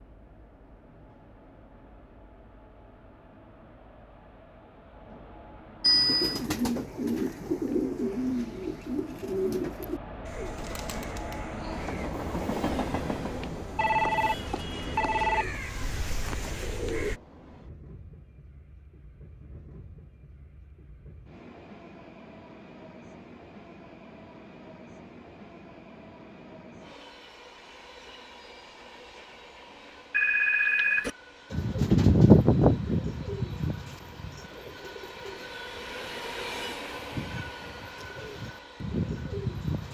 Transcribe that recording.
(no speech)